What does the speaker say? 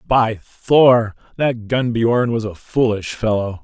By Thor, that Gunnbjorn was a foolish fellow.